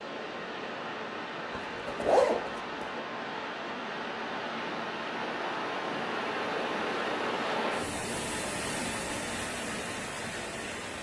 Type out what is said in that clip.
(no speech)